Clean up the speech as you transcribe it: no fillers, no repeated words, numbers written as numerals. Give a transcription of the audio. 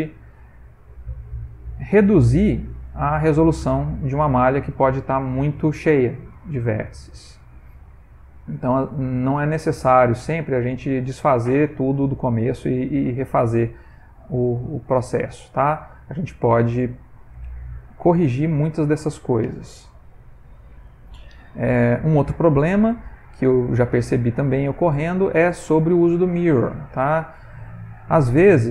reduzir a resolução de uma malha que pode estar muito cheia de vértices. Então não é necessário sempre a gente desfazer tudo do começo e refazer o processo, tá? A gente pode corrigir muitas dessas coisas. Um outro problema que eu já percebi também ocorrendo é sobre o uso do mirror, tá? Às vezes